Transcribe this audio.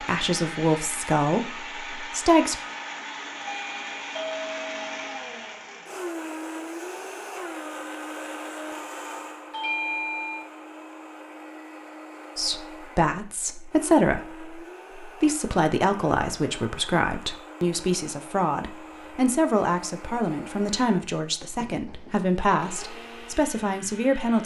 ashes of wolf's skull, stag's bats, etc. These supplied the alkalis which were prescribed. New species of fraud, and several Acts of Parliament from the time of George II have been passed, specifying severe penalties